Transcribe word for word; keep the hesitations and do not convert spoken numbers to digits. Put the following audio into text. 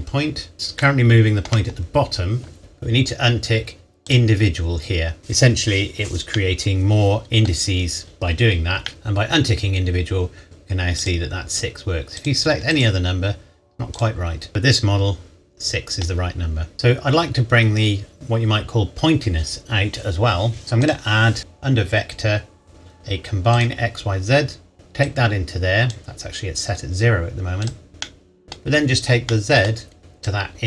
point. It's currently moving the point at the bottom, but we need to untick individual here. Essentially, it was creating more indices by doing that, and by unticking individual, you can now see that that six works. If you select any other number, not quite right. For this model, six is the right number. So I'd like to bring the what you might call pointiness out as well. So I'm going to add under vector a combine X Y Z, take that into there. That's actually it's set at zero at the moment. But then just take the Z to that